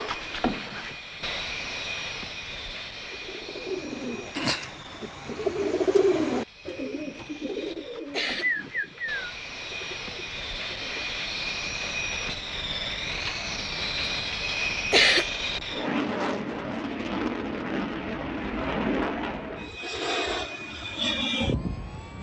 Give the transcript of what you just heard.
(no speech)